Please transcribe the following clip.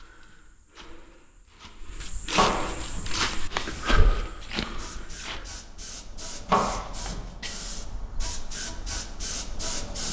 (no speech)